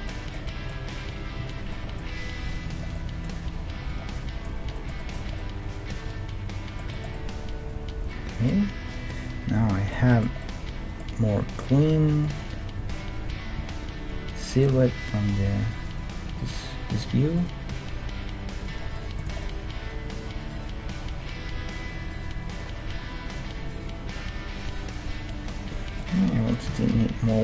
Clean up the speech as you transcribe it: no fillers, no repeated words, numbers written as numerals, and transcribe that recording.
Okay, now I have more clean silhouette from this view. I still need more